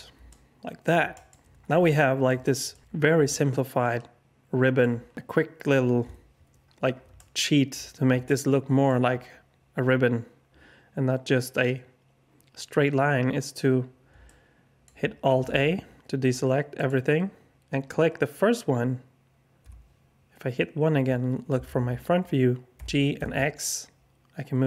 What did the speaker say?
like that. Now we have like this very simplified ribbon, a quick little like cheat to make this look more like a ribbon and not just a straight line, is to hit Alt-A to deselect everything and click the first one. If I hit 1 again, look from my front view, G and X, I can move